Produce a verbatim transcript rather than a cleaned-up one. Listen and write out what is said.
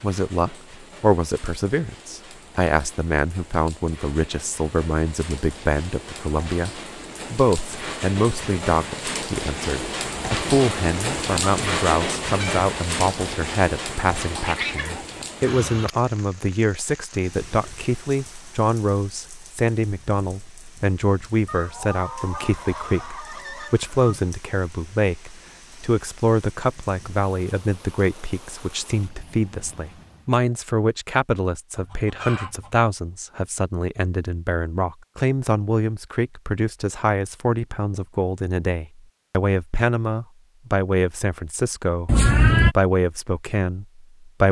Was it luck, or was it perseverance? I asked the man who found one of the richest silver mines in the Big Bend of the Columbia. Both, and mostly doggle, he answered. A fool hen or mountain grouse comes out and bobbles her head at the passing pack-train. It was in the autumn of the year sixty that Doc Keithley, John Rose, Sandy McDonald, and George Weaver set out from Keithley Creek, which flows into Caribou Lake, to explore the cup-like valley amid the great peaks which seem to feed this lake. Mines for which capitalists have paid hundreds of thousands have suddenly ended in barren rock. Claims on Williams Creek produced as high as forty pounds of gold in a day. By way of Panama, by way of San Francisco, by way of Spokane,